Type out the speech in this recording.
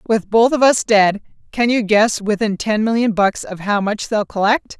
With both of us dead, can you guess within $10 million of how much they'll collect?